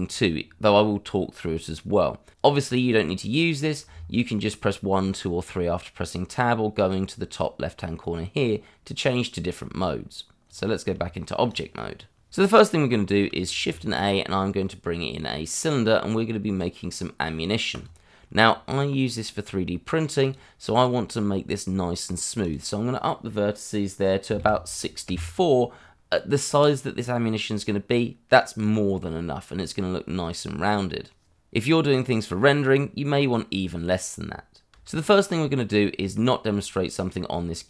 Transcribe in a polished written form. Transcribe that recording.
too, though I will talk through it as well. Obviously you don't need to use this, you can just press 1, 2 or 3 after pressing tab or going to the top left hand corner here to change to different modes. So let's go back into object mode. So the first thing we're going to do is Shift and A, and I'm going to bring in a cylinder, and we're going to be making some ammunition. Now I use this for 3D printing, so I want to make this nice and smooth. So I'm going to up the vertices there to about 64. At the size that this ammunition is going to be, that's more than enough, and it's going to look nice and rounded. If you're doing things for rendering, you may want even less than that. So the first thing we're going to do is not demonstrate something on this